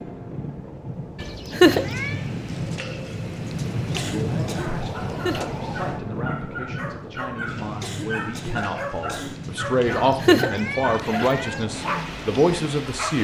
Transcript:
Strayed often and far from righteousness, the voices of the seer